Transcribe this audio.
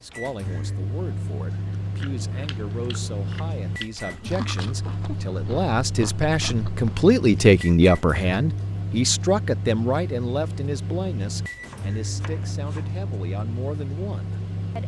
Squalling was the word for it. Pugh's anger rose so high at these objections, till at last, his passion completely taking the upper hand, he struck at them right and left in his blindness, and his stick sounded heavily on more than one.